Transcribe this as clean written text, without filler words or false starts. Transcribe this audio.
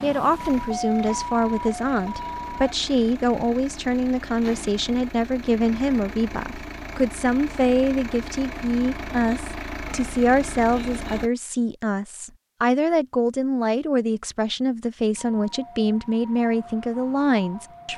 He had often presumed as far with his aunt, but she, though always turning the conversation, had never given him a rebuff. Could some fay the giftie gie us to see ourselves as others see us? Either that golden light or the expression of the face on which it beamed made Mary think of the lines,